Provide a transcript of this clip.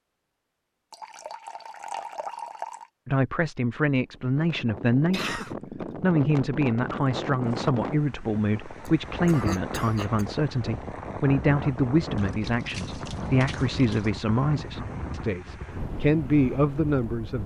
I pressed him for any explanation of their nature, knowing him to be in that high-strung and somewhat irritable mood which claimed him at times of uncertainty, when he doubted the wisdom of his actions, the accuracies of his surmises. States can be of the numbers of